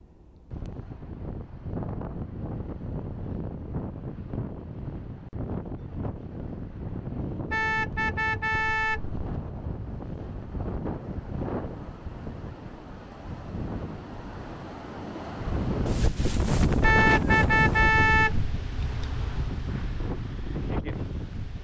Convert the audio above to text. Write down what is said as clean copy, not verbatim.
Thank you.